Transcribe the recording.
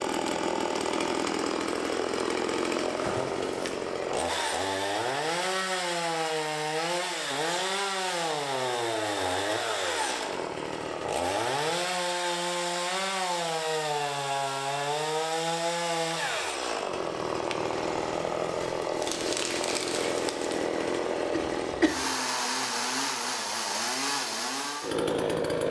(no speech)